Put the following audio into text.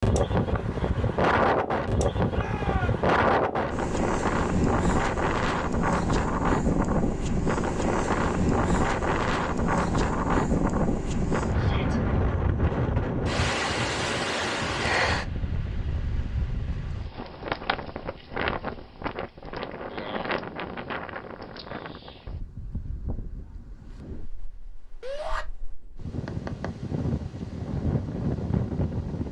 (no speech)